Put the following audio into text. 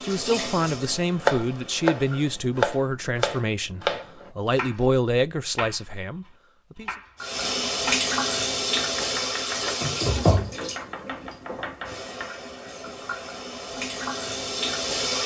She was still fond of the same food that she had been used to before her transformation: a lightly boiled egg or slice of ham, a piece of...